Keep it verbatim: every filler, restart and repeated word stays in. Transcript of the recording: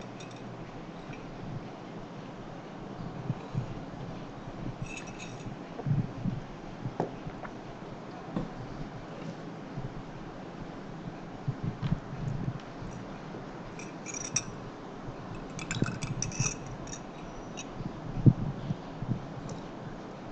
(no speech)